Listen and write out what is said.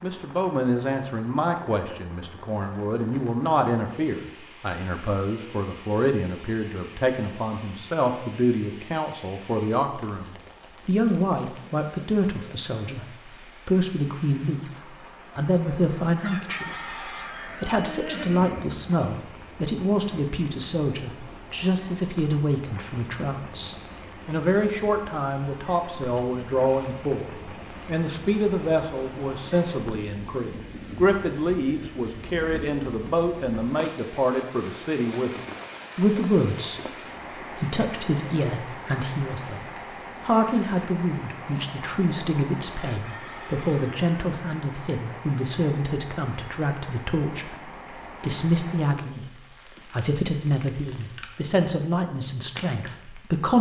"Mr. Bowman is answering my question, Mr. Cornwood, and you will not interfere," I interposed, for the Floridian appeared to have taken upon himself the duty of counsel for the octoroon. The young wife wiped the dirt off the soldier, first with a green leaf, and then with her fine handkerchief. It had such a delightful smell that it was to the pewter soldier just as if he had awakened from a trance. In a very short time the topsail was drawing full, and the speed of the vessel was sensibly increased. Griffin Leeds was carried into the boat, and the mate departed for the city with him. With the words, he touched his ear and healed her. Hardly had the wound reached the true sting of its pain before the gentle hand of him whom the servant had come to drag to the torture dismissed the agony as if it had never been. The sense of lightness and strength, the